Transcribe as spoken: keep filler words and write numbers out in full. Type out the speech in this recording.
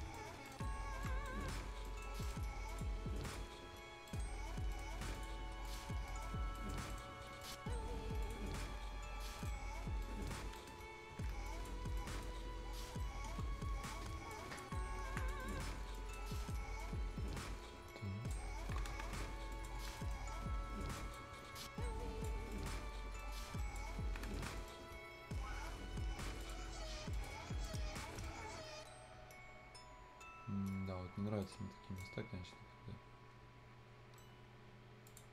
Да, вот не нравятся мне такие места, конечно, когда